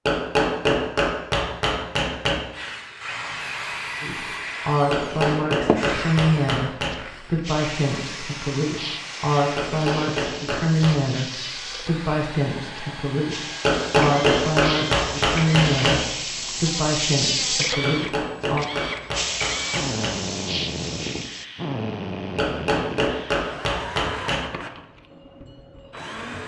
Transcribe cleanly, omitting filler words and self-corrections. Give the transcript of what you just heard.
or former extraordinaire. Goodbye Sims, take a leash. Or former extraordinaire. Goodbye Sims, take a leash. Or former extraordinaire. Goodbye Sims, take a leash.